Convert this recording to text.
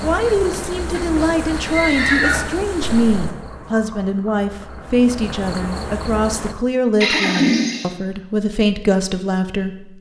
Why do you seem to delight in trying to estrange me? Husband and wife faced each other across the clear lit room, offered with a faint gust of laughter.